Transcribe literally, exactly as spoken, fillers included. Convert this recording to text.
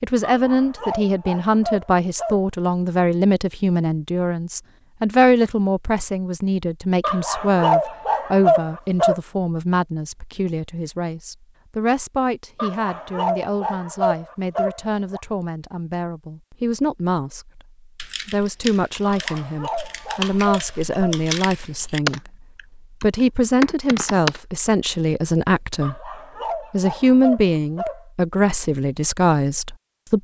It was evident that he had been hunted by his thought along the very limit of human endurance, and very little more pressing was needed to make him swerve over into the form of madness peculiar to his race. The respite he had during the old man's life made the return of the torment unbearable. He was not masked. There was too much life in him, and a mask is only a lifeless thing. But he presented himself essentially as an actor, as a human being aggressively disguised. The